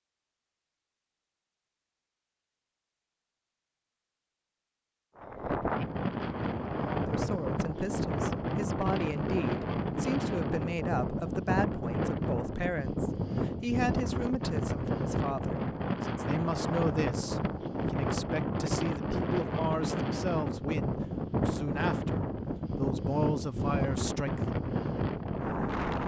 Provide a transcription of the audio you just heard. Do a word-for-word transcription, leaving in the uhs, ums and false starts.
For swords and pistols, his body, indeed, seems to have been made up of the bad points of both parents. He had his rheumatism from his father. Since they must know this, we can expect to see the people of Mars themselves win, or soon after those balls of fire strike them.